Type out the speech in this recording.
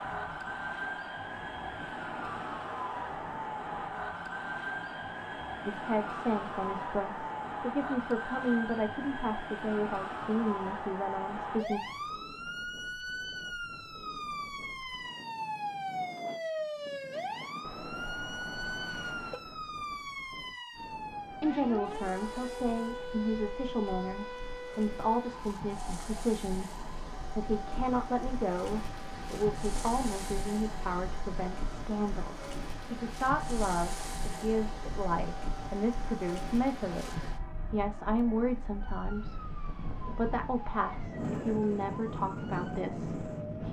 His head sank on his breast. "Forgive me for coming, but I couldn't pass the day without seeing you," he went on, speaking. In general terms, he'll say, in his official manner, and with all distinctness and precision, that he cannot let me go, but will take all measures in his power to prevent scandal. He besought love to give it life, and this produced Methuselah. Yes, I am worried sometimes, but that will pass if you will never talk about this.